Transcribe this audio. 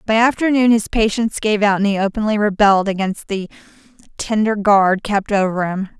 By afternoon, his patience gave out and he openly rebelled against the tender guard kept over him.